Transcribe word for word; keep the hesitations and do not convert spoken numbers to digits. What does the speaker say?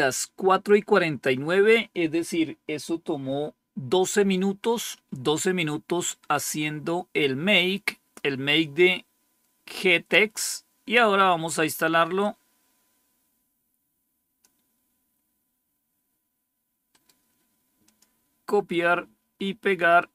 Las cuatro y cuarenta y nueve, es decir, eso tomó doce minutos, doce minutos haciendo el make, el make de GTEx, y ahora vamos a instalarlo. Copiar y pegar